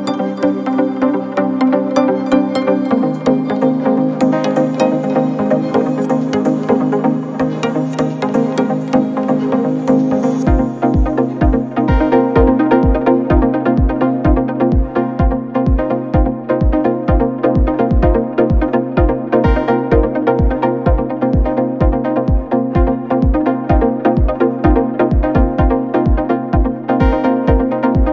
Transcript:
(no speech)